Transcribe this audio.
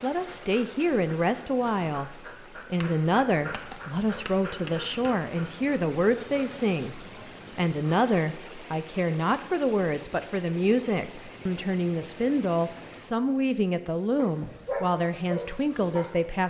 Let us stay here and rest a while. And another, let us row to the shore and hear the words they sing. And another, I care not for the words, but for the music. Some turning the spindle, some weaving at the loom, while their hands twinkled as they passed